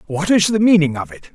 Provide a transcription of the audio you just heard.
What is the meaning of it?